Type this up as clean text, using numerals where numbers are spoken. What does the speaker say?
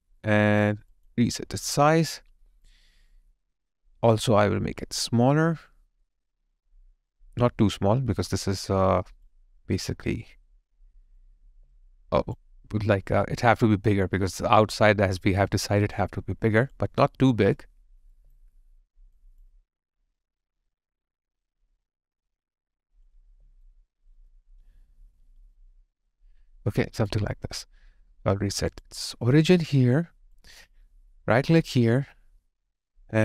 and reset the size. Also, I will make it smaller, not too small, because this is basically it have to be bigger, because the outside, as we have decided, have to be bigger, but not too big. Okay, something like this. I'll reset its origin here, right click here,